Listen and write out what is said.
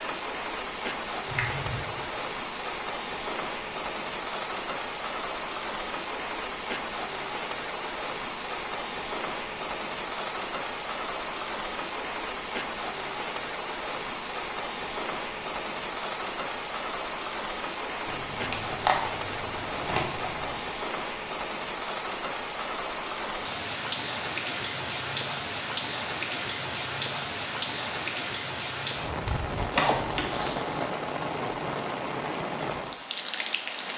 (no speech)